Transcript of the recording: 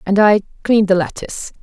and I cleaned the lettuce.